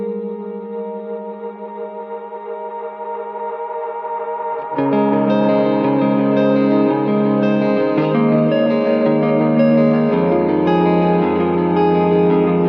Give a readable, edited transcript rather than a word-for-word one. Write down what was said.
(no speech)